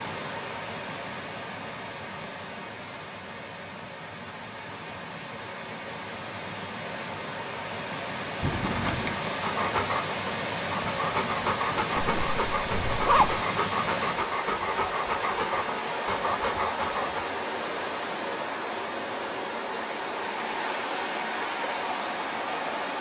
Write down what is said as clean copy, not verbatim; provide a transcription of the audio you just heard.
(no speech)